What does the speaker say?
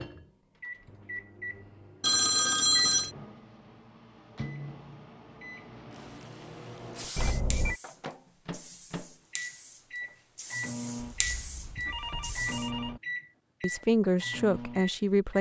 His fingers shook as she replaced